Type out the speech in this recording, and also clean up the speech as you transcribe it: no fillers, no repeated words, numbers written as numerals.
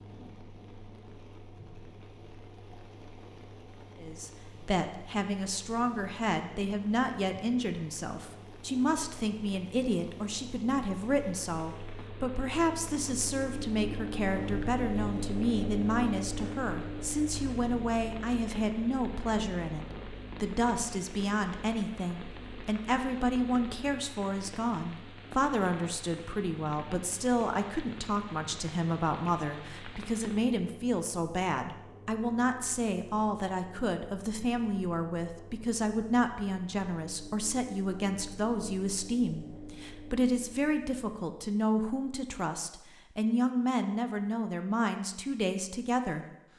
Is that, having a stronger head, they have not yet injured himself. She must think me an idiot, or she could not have written so. But perhaps this has served to make her character better known to me than mine is to her. Since you went away, I have had no pleasure in it. The dust is beyond anything, and everybody one cares for is gone. Father understood pretty well, but still I couldn't talk much to him about Mother, because it made him feel so bad. I will not say all that I could of the family you are with, because I would not be ungenerous or set you against those you esteem. But it is very difficult to know whom to trust, and young men never know their minds 2 days together.